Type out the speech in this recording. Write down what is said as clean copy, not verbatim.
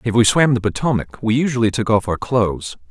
If we swam the Potomac, we usually took off our clothes.